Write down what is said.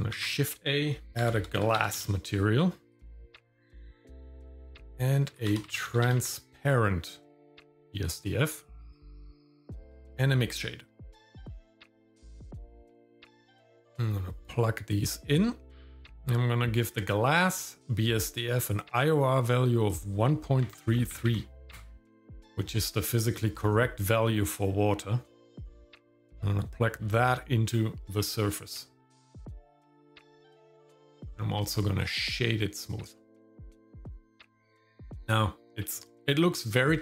I'm going to Shift A, add a glass material and a transparent ESDF and a mix shade. I'm going to plug these in. I'm going to give the glass BSDF an IOR value of 1.33, which is the physically correct value for water. I'm going to plug that into the surface. I'm also going to shade it smooth. Now, it looks very